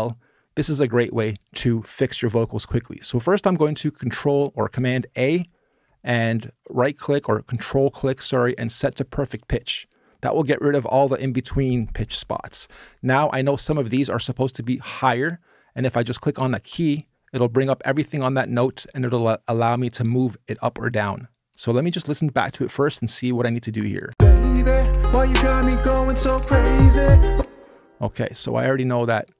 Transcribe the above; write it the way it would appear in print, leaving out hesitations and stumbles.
this is a great way to fix your vocals quickly. So first I'm going to Control or Command A and right click or Control click, and set to perfect pitch. That will get rid of all the in-between pitch spots. Now I know some of these are supposed to be higher, and if I just click on the key, it'll bring up everything on that note and it'll allow me to move it up or down. So let me just listen back to it first and see what I need to do here. Baby, why you got me going so crazy? Okay, so I already know that